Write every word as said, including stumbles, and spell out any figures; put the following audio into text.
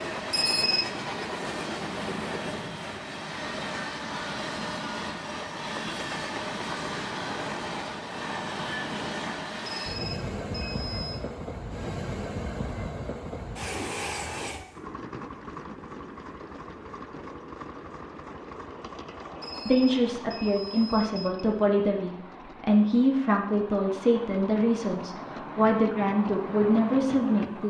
Dangers appeared impossible to Polidori, and he frankly told Satan the reasons why the Grand Duke would never submit to